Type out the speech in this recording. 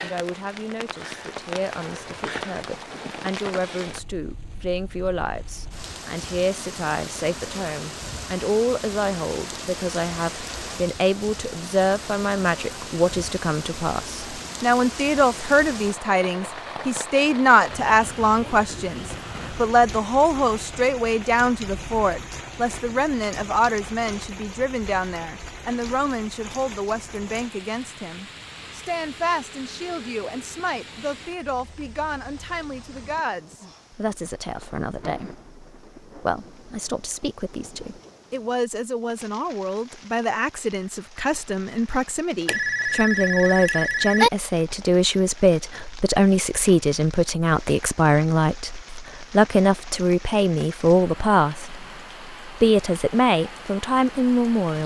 And I would have you notice that here are Mr. Fitzherbert and your reverence too, fleeing for your lives. And here sit I, safe at home, and all as I hold, because I have been able to observe by my magic what is to come to pass. Now when Theodulf heard of these tidings, he stayed not to ask long questions, but led the whole host straightway down to the ford, lest the remnant of Otter's men should be driven down there, and the Romans should hold the western bank against him. Stand fast and shield you, and smite, though Theodulf be gone untimely to the gods. That is a tale for another day. Well, I stopped to speak with these two. It was as it was in our world, by the accidents of custom and proximity. Trembling all over, Jenny essayed to do as she was bid, but only succeeded in putting out the expiring light. Luck enough to repay me for all the past. Be it as it may, from time immemorial,